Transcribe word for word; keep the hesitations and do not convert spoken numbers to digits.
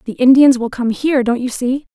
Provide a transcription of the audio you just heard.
The Indians will come here, don't you see?